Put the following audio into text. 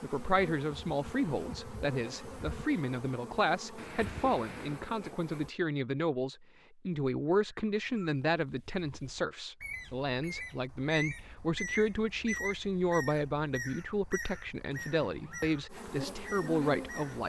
The proprietors of small freeholds, that is, the freemen of the middle class, had fallen, in consequence of the tyranny of the nobles, into a worse condition than that of the tenants and serfs. The lands, like the men, were secured to a chief or seigneur by a bond of mutual protection and fidelity. Slaves this terrible right of life.